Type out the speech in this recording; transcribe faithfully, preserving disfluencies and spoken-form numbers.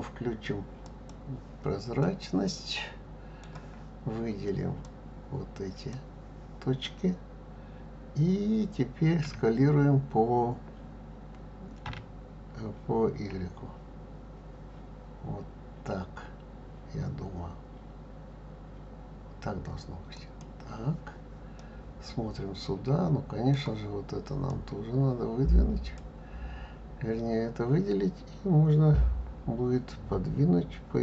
Включим прозрачность, выделим вот эти точки и теперь скалируем по по Y. Вот так, я думаю. Так должно быть. Так. Смотрим сюда. Ну, конечно же, вот это нам тоже надо выдвинуть. Вернее, это выделить. И можно будет подвинуть по